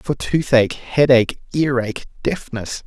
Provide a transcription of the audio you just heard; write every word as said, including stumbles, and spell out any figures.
for toothache, headache, earache, deafness,